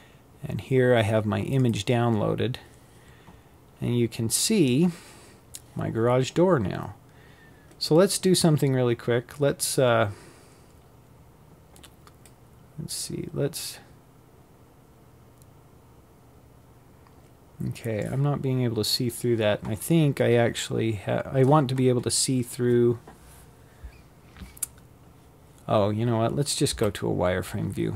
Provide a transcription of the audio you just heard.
And here I have my image downloaded. And you can see my garage door now. So let's do something really quick. Let's see. Okay, I'm not being able to see through that. I think I actually I want to be able to see through. Oh, you know what? Let's just go to a wireframe view.